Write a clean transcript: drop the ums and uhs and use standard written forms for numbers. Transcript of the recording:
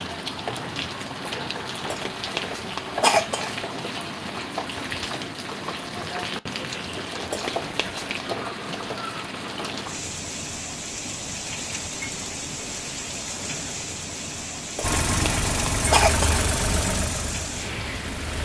(no speech)